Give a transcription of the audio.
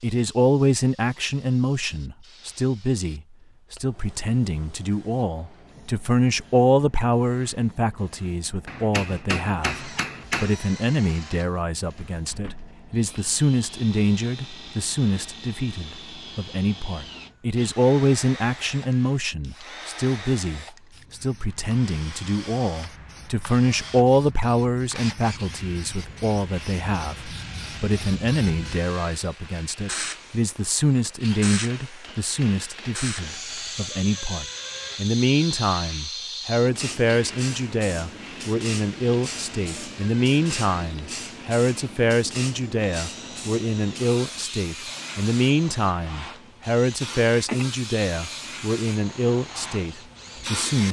It is always in action and motion, still busy, still pretending to do all, to furnish all the powers and faculties with all that they have. But if an enemy dare rise up against it, it is the soonest endangered, the soonest defeated of any part. It is always in action and motion, still busy, still pretending to do all, to furnish all the powers and faculties with all that they have. But if an enemy dare rise up against it, it is the soonest endangered, the soonest defeated of any part. In the meantime, Herod's affairs in Judea were in an ill state. In the meantime, Herod's affairs in Judea were in an ill state. In the meantime, Herod's affairs in Judea were in an ill state. The soonest